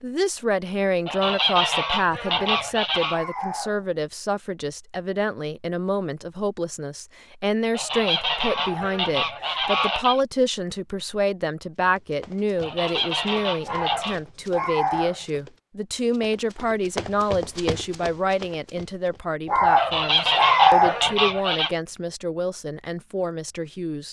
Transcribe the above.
This red herring drawn across the path had been accepted by the conservative suffragists evidently in a moment of hopelessness, and their strength put behind it. But the politician to persuade them to back it knew that it was merely an attempt to evade the issue. The two major parties acknowledged the issue by writing it into their party platforms, voted 2-1 against Mr. Wilson and for Mr. Hughes.